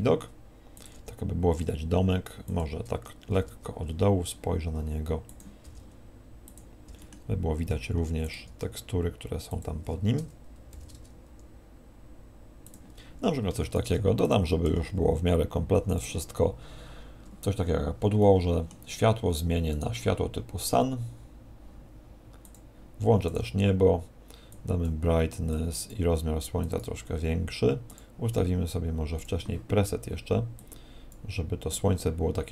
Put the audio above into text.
widok. Tak aby było widać domek. Może tak lekko od dołu spojrzę na niego. By było widać również tekstury, które są tam pod nim. Na przykład coś takiego dodam, żeby już było w miarę kompletne wszystko. Coś takiego jak podłoże, światło zmienię na światło typu sun. Włączę też niebo, damy brightness i rozmiar słońca troszkę większy. Ustawimy sobie może wcześniej preset jeszcze, żeby to słońce było takie